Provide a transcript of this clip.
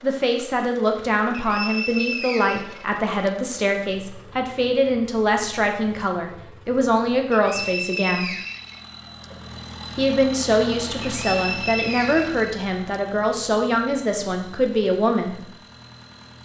The face that had looked down upon him beneath the light at the head of the staircase had faded into less striking color. It was only a girl's face again. He had been so used to Priscilla that it never occurred to him that a girl so young as this one could be a woman.